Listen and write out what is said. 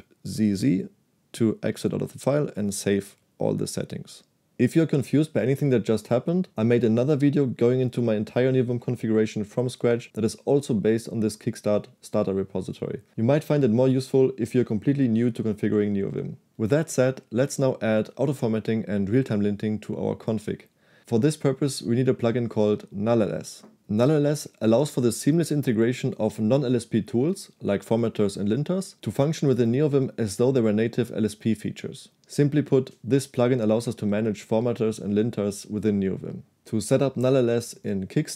ZZ to exit out of the file and save all the settings. If you're confused by anything that just happened, I made another video going into my entire Nevum configuration from scratch that is also based on this Kickstart starter repository. You might find it more useful if you're completely new to configuring NeoVim. With that said, let's now add auto-formatting and real-time linting to our config. For this purpose, we need a plugin called NullLS. NullLS allows for the seamless integration of non-LSP tools, like formatters and linters, to function within NeoVim as though they were native LSP features. Simply put, this plugin allows us to manage formatters and linters within NeoVim. To set up NullLS in Kickstart,